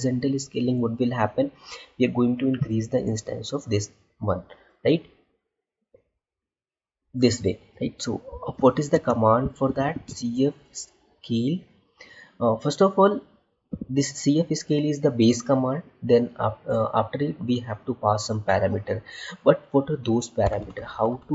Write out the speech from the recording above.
horizontal scaling, what will happen? We are going to increase the instance of this one, right, this way, right? So what is the command for that? CF scale. First of all, this CF scale is the base command. Then after it we have to pass some parameter. But what are those parameters? How to